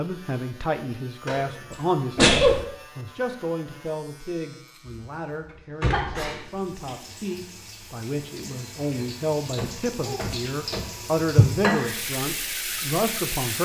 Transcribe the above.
having tightened his grasp on his leg, was just going to fell the pig when the latter, tearing itself from Top's feet, by which it was only held by the tip of its ear, uttered a vigorous grunt, rushed upon